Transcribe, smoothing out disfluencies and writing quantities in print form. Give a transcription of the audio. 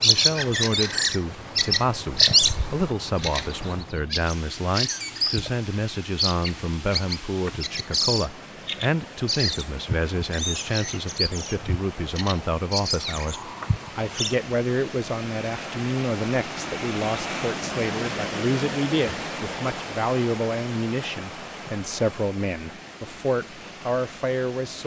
Michelle was ordered to Tibasu, a little sub-office 1/3 down this line, to send messages on from Berhampur to Chicacola, and to think of Miss Vezes and his chances of getting 50 rupees a month out of office hours. I forget whether it was on that afternoon or the next that we lost Fort Slater, but lose it we did, with much valuable ammunition and several men. The fort, our fire was so